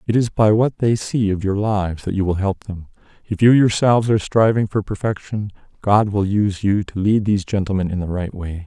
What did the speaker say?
It is by what they see of your lives that you will help them. If you yourselves are striving for perfection, God will use you to lead these gentlemen in the right way.